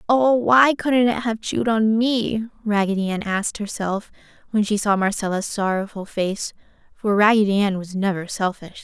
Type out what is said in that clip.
"Oh, why couldn't it have chewed on me?" Raggedy Ann asked herself when she saw Marcella's sorrowful face, for Raggedy Ann was never selfish.